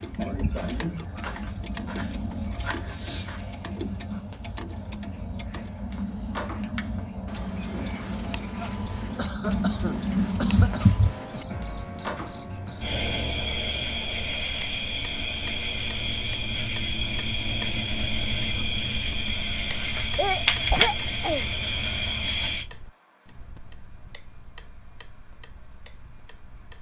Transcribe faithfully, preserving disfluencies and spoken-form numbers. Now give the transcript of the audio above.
(no speech)